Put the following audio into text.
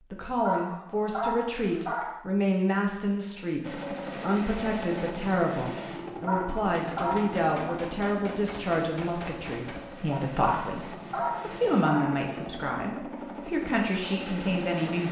The column, forced to retreat, remained massed in the street, unprotected but terrible, and replied to the redoubt with a terrible discharge of musketry. He added thoughtfully, "A few among them might subscribe. If your country sheet contains any news